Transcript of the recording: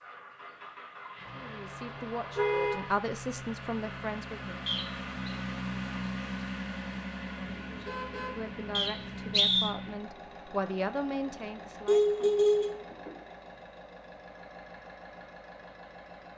He received the watchword and other assistance from their friends with him, who had been directed to their apartment, while the other maintained the slight appearance.